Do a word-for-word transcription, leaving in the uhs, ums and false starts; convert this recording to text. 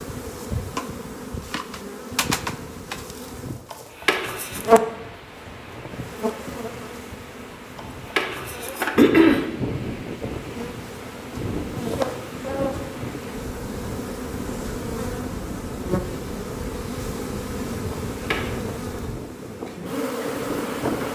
(no speech)